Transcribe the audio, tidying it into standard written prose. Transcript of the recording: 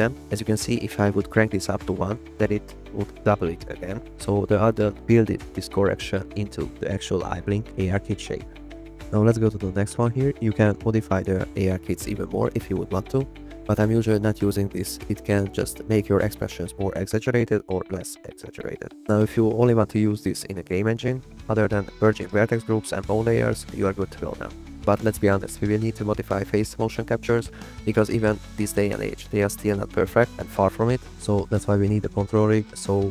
As you can see, if I would crank this up to 1, then it would double it again. So the other built this correction into the actual iBlink ARKit shape. Now let's go to the next one here. You can modify the ARKits even more if you would want to, but I'm usually not using this. It can just make your expressions more exaggerated or less exaggerated. Now if you only want to use this in a game engine, other than merging vertex groups and bone layers, you are good to go now. But let's be honest, we will need to modify face motion captures, because even this day and age, they are still not perfect and far from it. So that's why we need a control rig, so